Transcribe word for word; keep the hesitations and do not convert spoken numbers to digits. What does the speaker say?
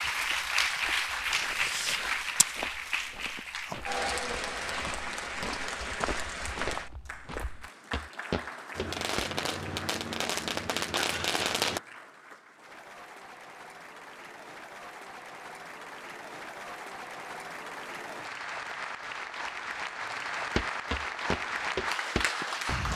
(no speech)